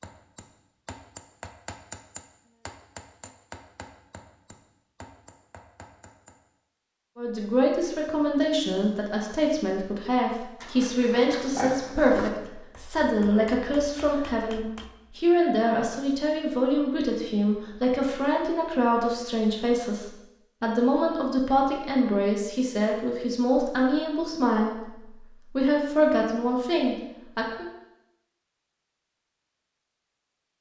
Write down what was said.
were the greatest recommendations that a statesman could have. His revenge to sense perfect, sudden like a curse from heaven. Here and there a solitary volume greeted him, like a friend in a crowd of strange faces. At the moment of the parting embrace, he said with his most amiable smile, "We have forgotten one thing,